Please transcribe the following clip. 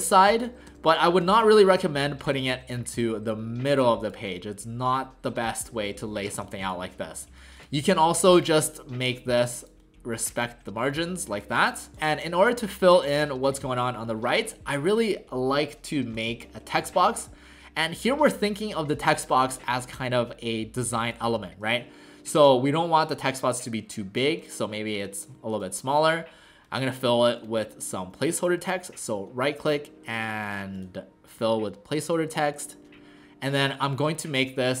side, but I would not really recommend putting it into the middle of the page. It's not the best way to lay something out like this. You can also just make this respect the margins like that. And in order to fill in what's going on the right, I really like to make a text box. And here we're thinking of the text box as kind of a design element, right? So we don't want the text box to be too big, so maybe it's a little bit smaller. I'm gonna fill it with some placeholder text. So right click and fill with placeholder text. And then I'm going to make this